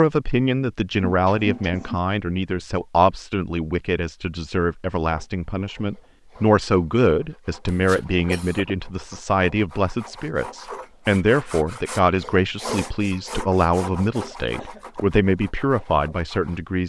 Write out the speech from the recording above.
of opinion that the generality of mankind are neither so obstinately wicked as to deserve everlasting punishment, nor so good as to merit being admitted into the society of blessed spirits, and therefore that God is graciously pleased to allow of a middle state, where they may be purified by certain degrees